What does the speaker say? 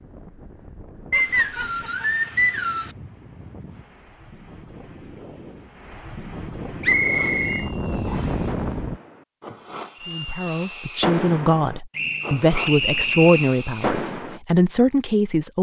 In peril, the children of God, invested with extraordinary powers, and in certain cases